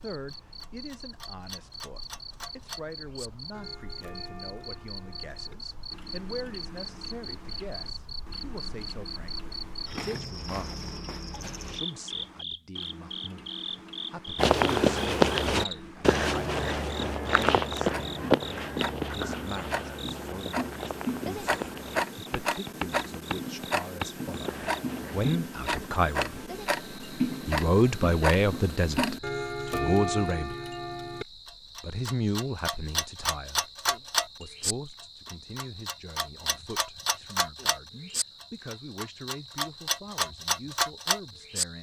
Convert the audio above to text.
Third, it is an honest book. Its writer will not pretend to know what he only guesses, and where it is necessary to guess, he will say so frankly. When out of Cairo, he rode by way of the desert towards Arabia, but his mule happening to tire, was forced to continue his journey on foot from our gardens because we wish to raise beautiful flowers and useful herbs therein.